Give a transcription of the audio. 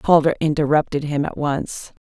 Calder interrupted him at once.